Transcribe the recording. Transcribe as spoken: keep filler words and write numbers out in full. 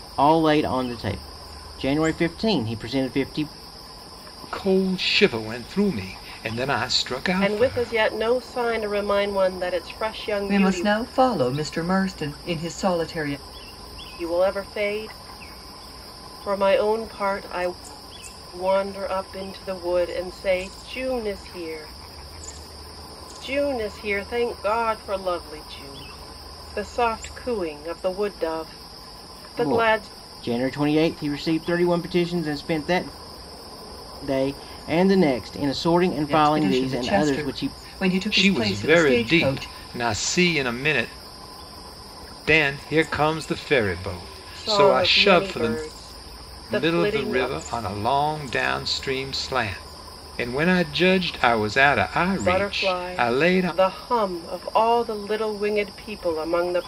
all laid on the table. January fifteenth, he presented fifty. A cold shiver went through me, and then I struck out. And with as yet no sign to remind one that its fresh young beauty... We must now follow Mister Marston in his solitary... You will ever fade? For my own part, I wander up into the wood and say, June is here. June is here, thank God for lovely June. The soft cooing of the wood dove. The well, glad... January twenty-eighth, he received thirty-one petitions and spent that day and the next in assorting and filing these and Chester, others which he... When you took his she place was very deep. Coach. Now see in a minute. Then here comes the ferry boat. Song so I shoved for the, the middle of the river nuts. On a long downstream slant. And when I judged I was out of eye reach, I laid on the hum of all the little winged people among the